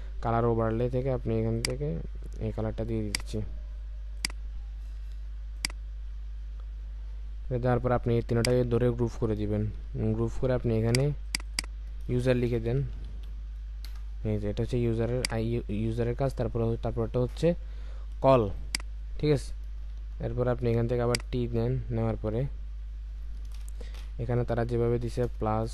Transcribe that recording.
Colour overlay থেকে আপনি এখান থেকে এই কালারটা দিয়ে দিচ্ছি। দেওয়ার পর আপনি এই তিনটাকে ধরে গ্রুপ করে দিবেন। গ্রুপ করে আপনি এখানে ইউজার লিখে দেন। এই যে এটা হচ্ছে ইউজারের কাজ। তারপরটা হচ্ছে কল, ঠিক আছে। এরপর আপনি এখান থেকে আবার টি দেন, নেওয়ার পরে এখানে তারা যেভাবে দিছে প্লাস